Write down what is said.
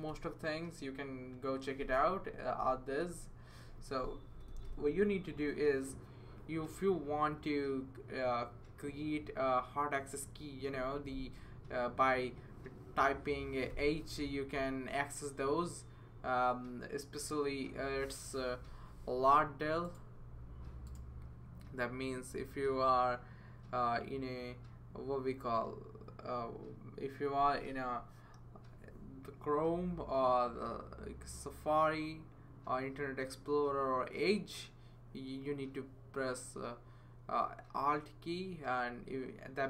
most of things. You can go check it out this. So what you need to do is, if you want to create a hard access key, you know, by typing H, you can access those. Especially it's LODDEL. That means if you are in a what we call if you are in the Chrome or the Safari or Internet Explorer or Edge, you need to press Alt key, and that